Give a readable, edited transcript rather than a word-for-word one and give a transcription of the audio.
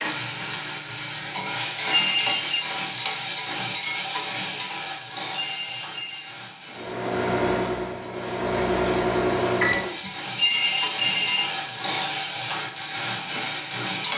(no speech)